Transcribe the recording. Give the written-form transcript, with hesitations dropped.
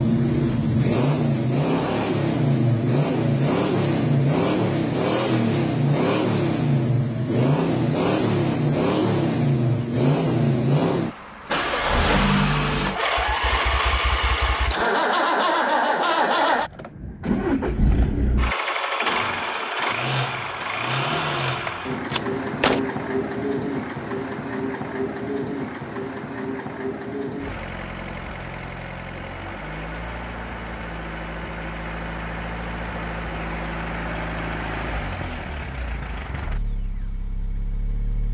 (no speech)